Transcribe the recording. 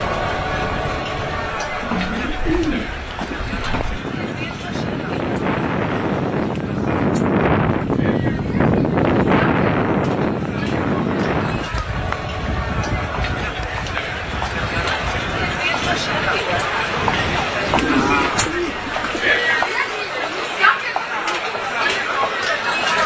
(no speech)